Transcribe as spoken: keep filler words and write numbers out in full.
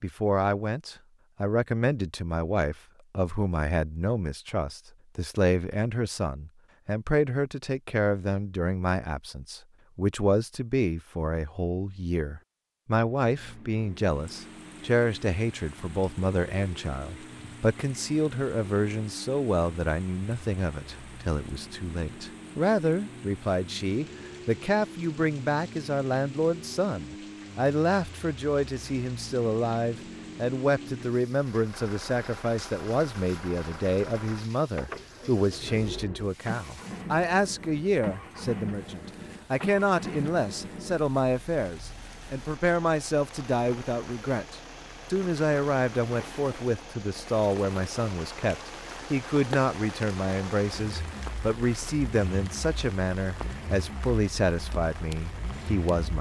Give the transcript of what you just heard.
Before I went, I recommended to my wife, of whom I had no mistrust, the slave and her son, and prayed her to take care of them during my absence, which was to be for a whole year. My wife, being jealous, cherished a hatred for both mother and child, but concealed her aversion so well that I knew nothing of it till it was too late. "Rather," replied she, "the calf you bring back is our landlord's son." I laughed for joy to see him still alive, and wept at the remembrance of the sacrifice that was made the other day of his mother, who was changed into a cow. "I ask a year," said the merchant. "I cannot, in less, settle my affairs, and prepare myself to die without regret." Soon as I arrived, I went forthwith to the stall where my son was kept. He could not return my embraces, but received them in such a manner as fully satisfied me he was my